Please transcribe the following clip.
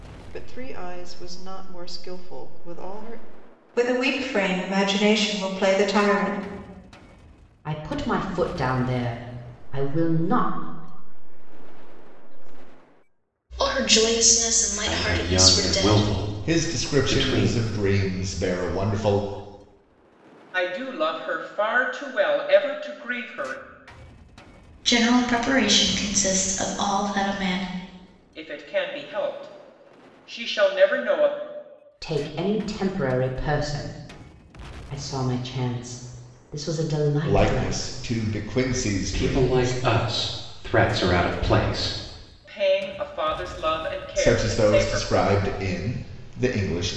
But Three Eyes was not more skillful with all her... With a weak frame, imagination will play the tyrant. I put my foot down there. I will not. All her joyousness and lightheartedness were dead. Willful. His descriptions of dreams bear wonderful. I do love her far too well ever to grieve her. General preparation consists of all that a man... If it can be helped, she shall never know of. Take any temporary person. I saw my chance. This was a delight. Likeness to De Quincey's people like us. Threats are out of place. Paying a father's love and care. Such as those described in the English